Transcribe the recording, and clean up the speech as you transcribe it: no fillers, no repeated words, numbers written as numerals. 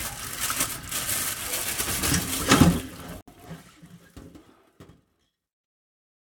(no speech)